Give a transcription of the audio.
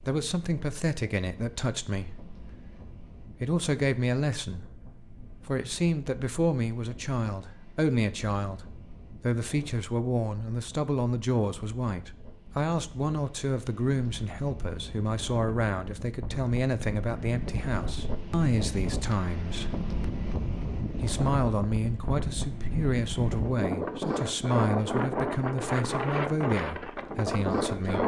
There was something pathetic in it that touched me. It also gave me a lesson, for it seemed that before me was a child, only a child, though the features were worn and the stubble on the jaws was white. I asked one or two of the grooms and helpers whom I saw around if they could tell me anything about the empty house. Why is these times? He smiled on me in quite a superior sort of way, such a smile as would have become the face of Malvolio, as he answered me.